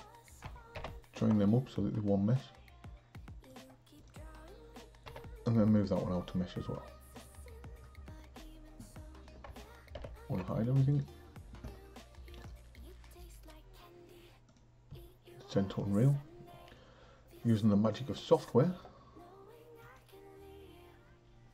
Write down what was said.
join them up so that they're one mesh, and then move that one out to mesh as well. We'll hide everything. Send to Unreal. Using the magic of software,